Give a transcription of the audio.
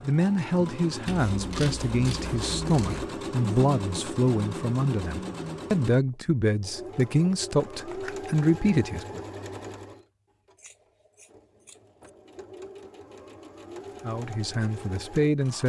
The man held his hands pressed against his stomach, and blood was flowing from under them. He had dug 2 beds. The king stopped and repeated it. Out his hand for the spade and said,